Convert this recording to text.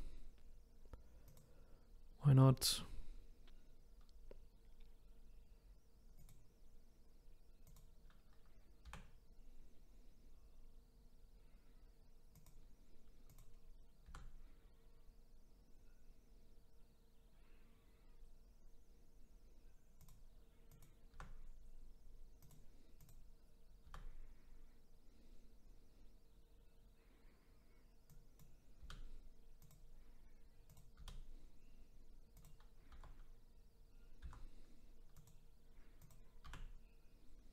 Why not?